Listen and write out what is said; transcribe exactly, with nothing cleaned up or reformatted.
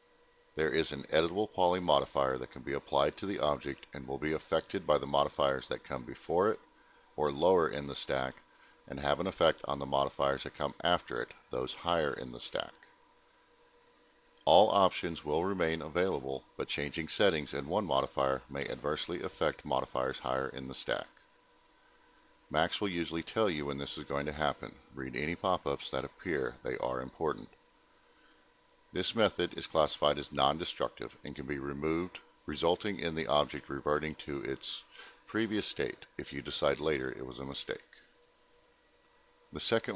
There is an editable poly modifier that can be applied to the object and will be affected by the modifiers that come before it or lower in the stack, and have an effect on the modifiers that come after it, those higher in the stack. All options will remain available, but changing settings in one modifier may adversely affect modifiers higher in the stack. Max will usually tell you when this is going to happen. Read any pop-ups that appear. They are important. This method is classified as non-destructive and can be removed, resulting in the object reverting to its previous state if you decide later it was a mistake. The second